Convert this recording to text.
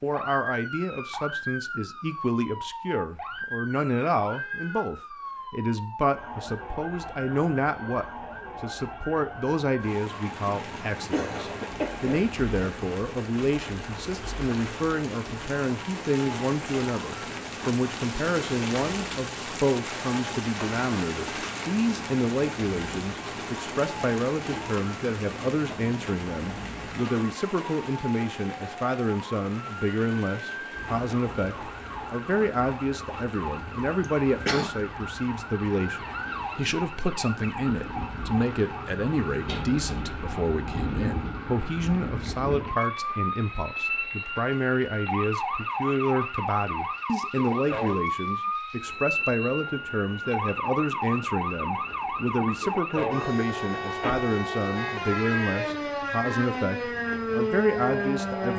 or our idea of substance is equally obscure, or none at all, in both. It is but a supposed I know not what, to support those ideas we call axioms. The nature, therefore, of relation consists in the referring or comparing two things one to another, from which comparison one of both comes to be denominated. These and the like relations, expressed by relative terms that have others answering them, with a reciprocal intimation as father and son, bigger and less, cause and effect, are very obvious to everyone, and everybody at first sight perceives the relation. He should have put something in it, to make it, at any rate, decent before we came in. Cohesion of solid parts and impulse, the primary ideas peculiar to body. These and the like relations, expressed by relative terms that have others answering them, with a reciprocal intimation as father and son, bigger and less, cause and effect, are very obvious to everyone.